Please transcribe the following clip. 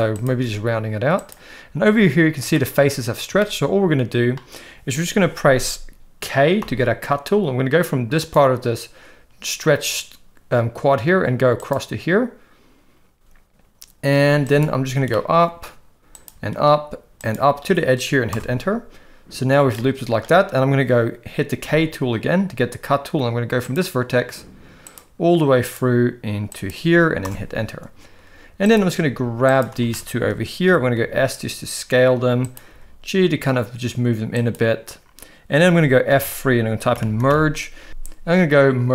So maybe just rounding it out. And over here you can see the faces have stretched. So all we're going to do is we're just going to press K to get our cut tool. I'm going to go from this part of this stretched quad here and go across to here. And then I'm just going to go up and up and up to the edge here and hit enter. So now we've looped it like that, and I'm going to go hit the K tool again to get the cut tool. I'm going to go from this vertex all the way through into here and then hit enter. And then I'm just going to grab these two over here. I'm going to go S just to scale them, G to kind of just move them in a bit. And then I'm going to go F3 and I'm going to type in merge. I'm going to go